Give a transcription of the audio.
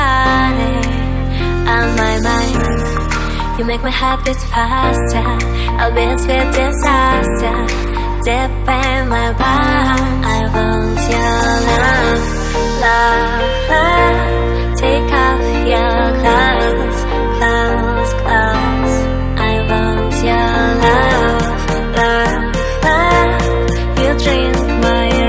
body and my mind. You make my heart beat faster. I'll be a sweet disaster. Deep in my bones, I want your love, love, love. Take off your clothes, clothes, clothes. I want your love, love, love. You drink my